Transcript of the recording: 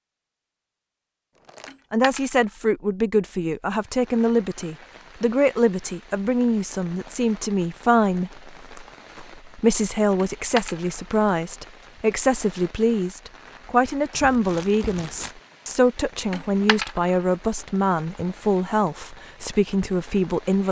And as he said fruit would be good for you, I have taken the liberty, the great liberty, of bringing you some that seemed to me fine." Mrs. Hale was excessively surprised, excessively pleased, quite in a tremble of eagerness, so touching when used by a robust man in full health, speaking to a feeble invalid.